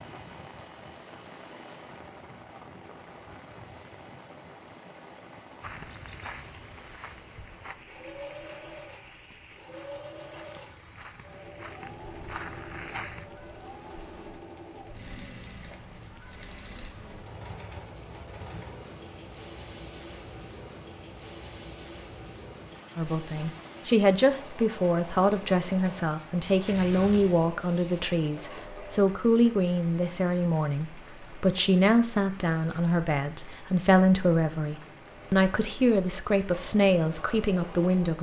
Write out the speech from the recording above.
Thing. She had just before thought of dressing herself and taking a lonely walk under the trees, so coolly green this early morning, but she now sat down on her bed and fell into a reverie, and I could hear the scrape of snails creeping up the window